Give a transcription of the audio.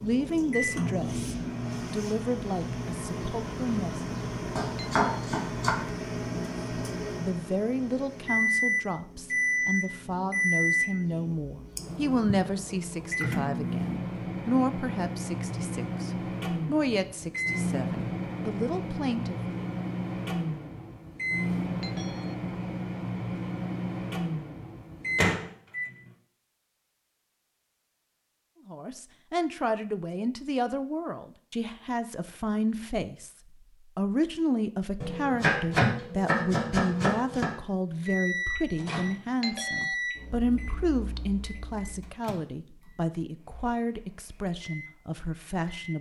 Leaving this address, delivered like a sepulchral message. The very little counsel drops, and the fog knows him no more. He will never see 65 again, nor perhaps 66, nor yet 67. The little plaintive horse and trotted away into the other world. She has a fine face, originally of a character that would be rather called very pretty than handsome, but improved into classicality by the acquired expression of her fashionable